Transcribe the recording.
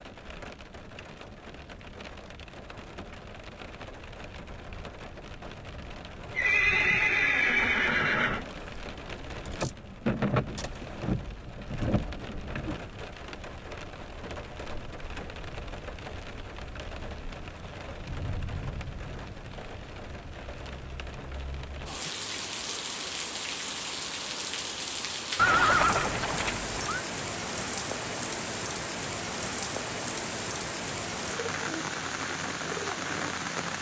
(no speech)